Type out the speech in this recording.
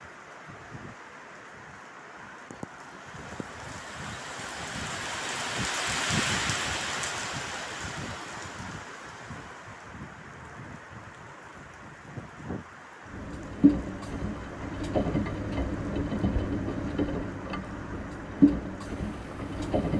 (no speech)